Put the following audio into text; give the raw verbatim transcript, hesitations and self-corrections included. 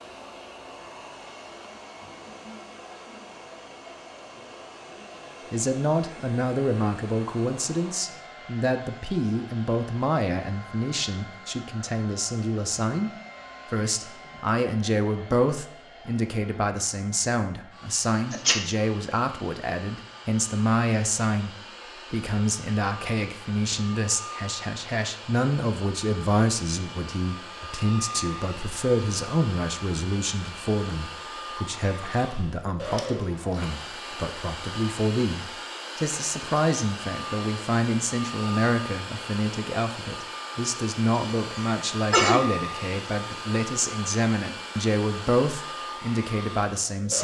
Is it not another remarkable coincidence that the P in both Maya and Phoenician should contain the singular sign? First, I and J were both indicated by the same sound. A sign to J was afterward added, hence the Maya sign becomes in the archaic Phoenician this hash hash hash, none of which advises what he attends to, but preferred his own rash resolution before them, which have happened unprofitably for him, but profitably for thee. 'Tis a surprising fact that we find in Central America a phonetic alphabet. This does not look much like our letter K, but let us examine it. J were both indicated by the same sign.